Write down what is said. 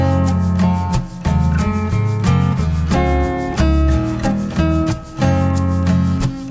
(no speech)